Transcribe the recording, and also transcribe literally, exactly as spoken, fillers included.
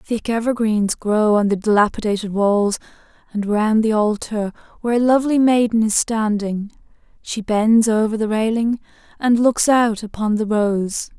Thick evergreens grow on the dilapidated walls, and round the altar, where a lovely maiden is standing. She bends over the railing and looks out upon the rose.